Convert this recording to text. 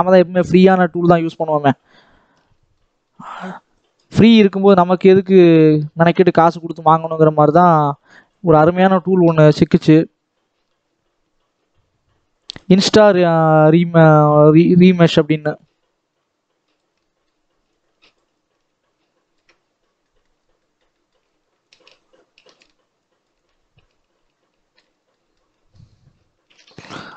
நம்ம தான் எப்பவுமே ஃப்ரீயான டூல் தான் யூஸ் பண்ணுவோமே. ஃப்ரீ இருக்கும்போது நமக்கு எதுக்கு நினைக்கிட்டு காசு கொடுத்து வாங்கணுங்கிற மாதிரி தான் ஒரு அருமையான டூல் ஒன்று சிக்கிச்சு. இன்ஸ்டா ரீமெஷ் அப்படின்னு.